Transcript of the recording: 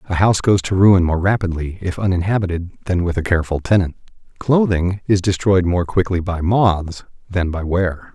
A house goes to ruin more rapidly if uninhabited than with a careful tenant. Clothing is destroyed more quickly by moths than by wear.